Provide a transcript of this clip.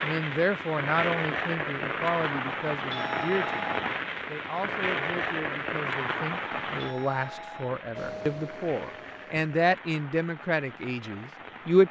and therefore not only cling to equality because it is dear to them, they also adhere to it because they think it will last forever. Of the poor, and that in democratic ages you would